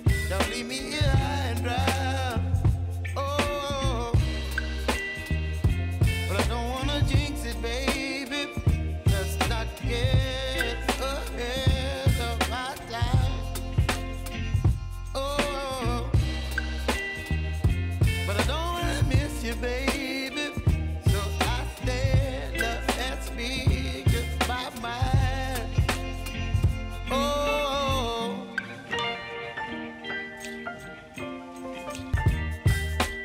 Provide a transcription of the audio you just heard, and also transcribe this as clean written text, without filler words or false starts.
Don't leave me here high and dry. Oh, but I don't wanna jinx it, baby. Let's not get ahead of my time. Oh, but I don't wanna miss you, baby. So I stand up and speak my mind. Oh,